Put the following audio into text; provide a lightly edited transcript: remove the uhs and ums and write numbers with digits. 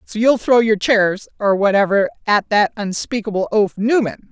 So you'll throw your chairs or whatever at that unspeakable oaf Newman.